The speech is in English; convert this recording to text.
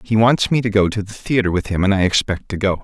He wants me to go to the theater with him, and I expect to go.